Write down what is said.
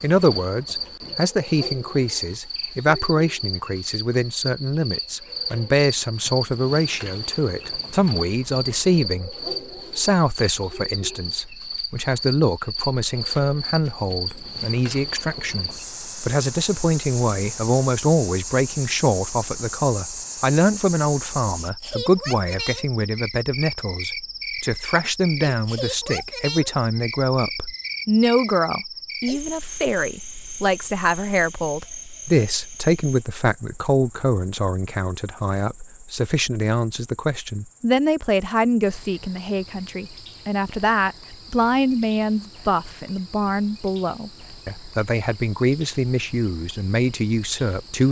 In other words, as the heat increases, evaporation increases within certain limits and bears some sort of a ratio to it. Some weeds are deceiving. Sow thistle, for instance, which has the look of promising firm handhold and easy extraction, but has a disappointing way of almost always breaking short off at the collar. I learnt from an old farmer a good way of getting rid of a bed of nettles: to thrash them down with a stick every time they grow up. No girl, even a fairy, likes to have her hair pulled. This, taken with the fact that cold currents are encountered high up, sufficiently answers the question. Then they played hide-and-go-seek in the hay country, and after that, blind man's buff in the barn below. That they had been grievously misused and made to usurp 2